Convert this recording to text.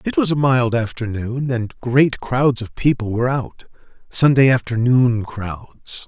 It was a mild afternoon, and great crowds of people were out. Sunday afternoon crowds.